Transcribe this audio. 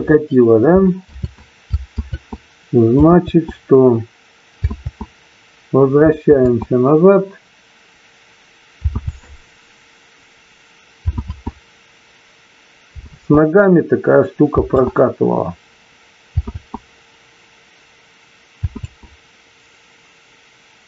катила, да? Значит, что возвращаемся назад. С ногами такая штука прокатывала.